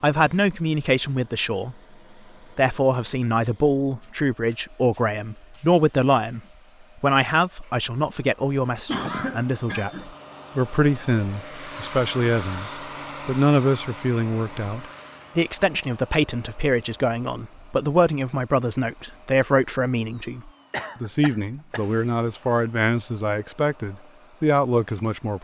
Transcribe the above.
I've had no communication with the shore, therefore have seen neither Ball, Troubridge, or Graham, nor with the Lion. When I have, I shall not forget all your messages, and little Jack. We're pretty thin, especially Evans, but none of us are feeling worked out. The extension of the patent of peerage is going on, but the wording of my brother's note they have wrote for a meaning to. This evening, though we're not as far advanced as I expected, the outlook is much more